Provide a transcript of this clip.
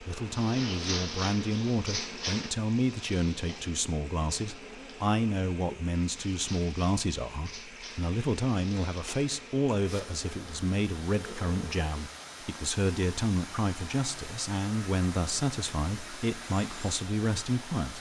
Little time with your brandy and water. Don't tell me that you only take 2 small glasses. I know what men's 2 small glasses are. In a little time you'll have a face all over as if it was made of red currant jam. It was her dear tongue that cried for justice, and when thus satisfied, it might possibly rest in quiet.